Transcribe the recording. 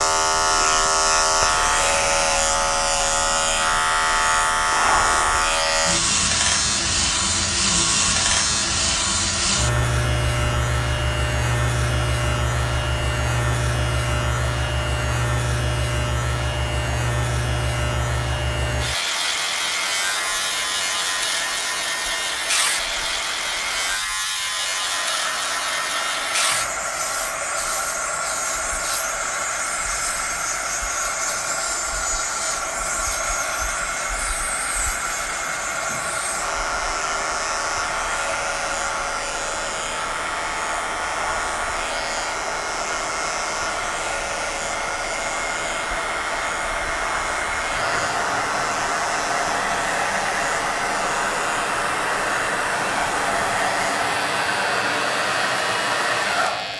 (no speech)